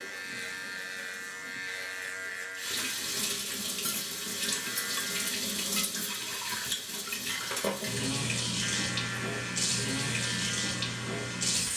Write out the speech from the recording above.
(no speech)